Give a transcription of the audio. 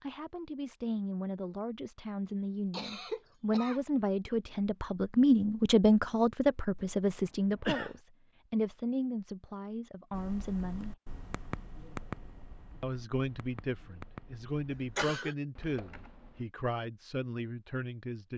I happened to be staying in one of the largest towns in the Union when I was invited to attend a public meeting which had been called for the purpose of assisting the Poles and of sending them supplies of arms and money. Now it's going to be different. It's going to be broken in two, he cried, suddenly returning to his